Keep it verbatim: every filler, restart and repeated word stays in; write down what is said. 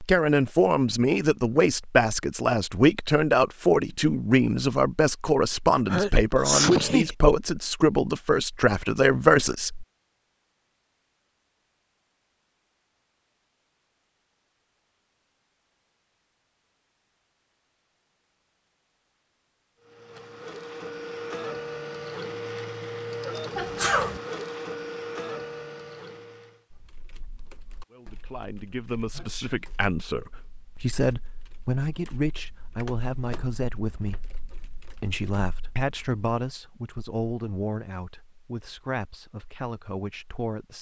Karen informs me that the waste-baskets last week turned out forty-two reams of our best correspondence paper on which these poets had scribbled the first draft of their verses. Declined to give them a specific answer. She said, "When I get rich, I will have my Cosette with me." And she laughed. Patched her bodice, which was old and worn out, with scraps of calico which tore at the